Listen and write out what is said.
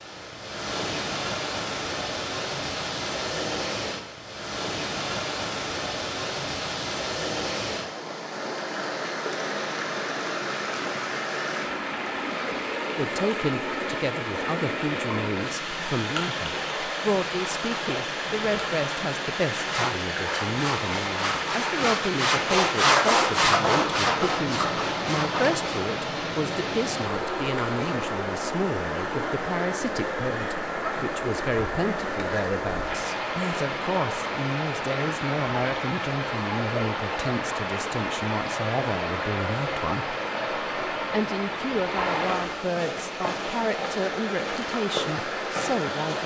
were taken together with other Fujian reeds from the area. Broadly speaking, the redbreast has the best time of it in Northern England, as the robin is a favourite spot of the night with cuckoos. My first thought was that this might be an unusually small egg of the parasitic bird, which was very plentiful thereabouts. Yes, of course, in those days no American gentleman of any pretence to distinction whatsoever would be without one. And in few of our wild birds are character and reputation so diverse.